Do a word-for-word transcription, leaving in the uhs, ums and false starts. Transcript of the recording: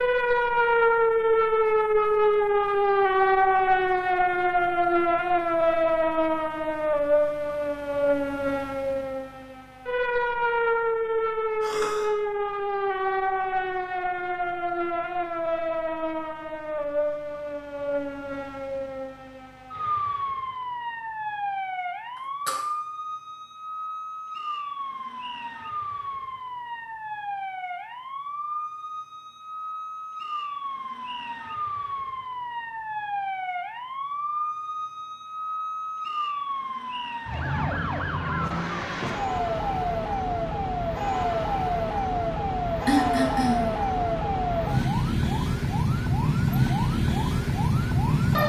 (no speech)